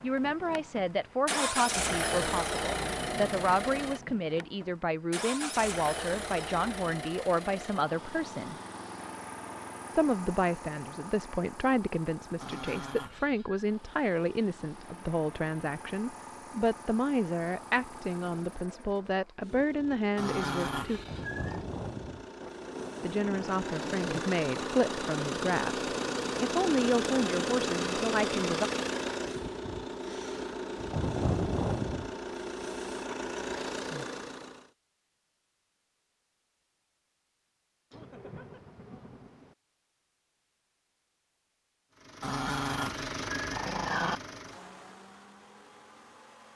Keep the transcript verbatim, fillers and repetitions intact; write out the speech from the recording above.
You remember I said that four hypotheses were possible. That the robbery was committed either by Reuben, by Walter, by John Hornby, or by some other person. Some of the bystanders at this point tried to convince Mister Chase that Frank was entirely innocent of the whole transaction, but the miser, acting on the principle that a bird in the hand is worth two, the generous offer Frank had made slipped from his grasp. If only you'll hold your horses until I can develop.